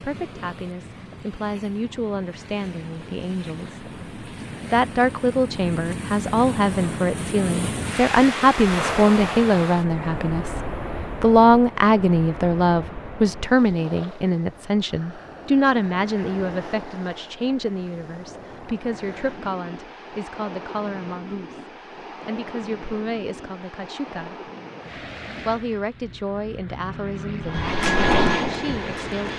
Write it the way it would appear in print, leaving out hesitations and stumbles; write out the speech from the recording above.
Perfect happiness implies a mutual understanding with the angels. That dark little chamber has all heaven for its ceiling. Their unhappiness formed a halo around their happiness. The long agony of their love was terminating in an ascension. Do not imagine that you have effected much change in the universe because your tripcollant is called the cholera morbus, and because your puree is called the cachuca. While he erected joy into aphorisms and she exhaled